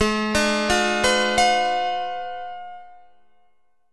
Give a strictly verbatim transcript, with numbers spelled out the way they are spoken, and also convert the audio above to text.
(no speech)